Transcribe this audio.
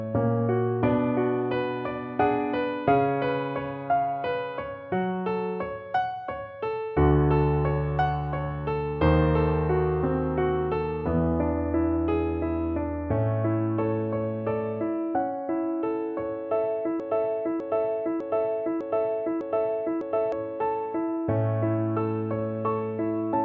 (no speech)